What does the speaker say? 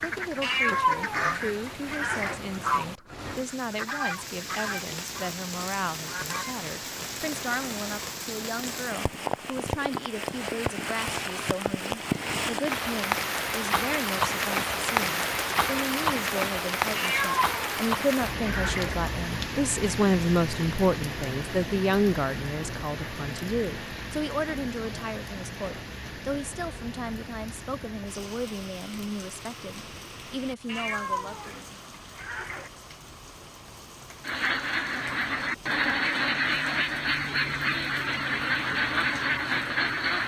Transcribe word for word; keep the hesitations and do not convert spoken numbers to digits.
wicked little creature, who, to her sex instinct, does not at once give evidence that her morale has been shattered. Prince Darling went up to a young girl who was trying to eat a few blades of grass she was so hungry. The good king was very much surprised to see him, for he knew his door had been tightly shut, and he could not think how she had got in. This is one of the most important things that the young gardener is called upon to do. So he ordered him to retire from his court, though he still from time to time spoke of him as a worthy man whom he respected, even if he no longer loved him.